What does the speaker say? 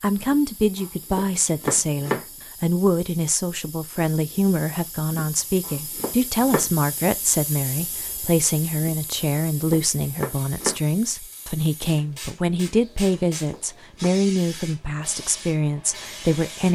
"I'm come to bid you goodbye," said the sailor, and would, in his sociable, friendly humour, have gone on speaking. "Do tell us, Margaret," said Mary, placing her in a chair and loosening her bonnet strings. Often he came, but when he did pay visits, Mary knew from past experience they were